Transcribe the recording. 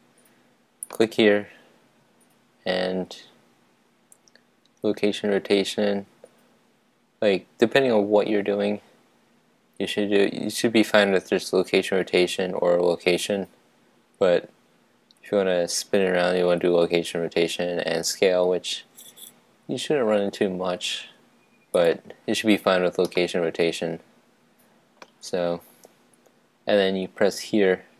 click here and location rotation, like depending on what you're doing, you should be fine with just location rotation or location, but if you want to spin it around, you want to do location rotation and scale, which you shouldn't run into much, but it should be fine with location rotation. So, and then you press here